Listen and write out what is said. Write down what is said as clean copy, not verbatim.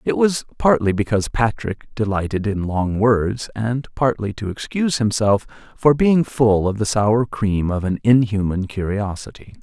It was partly because Patrick delighted in long words, and partly to excuse himself for being full of the sour cream of an inhuman curiosity.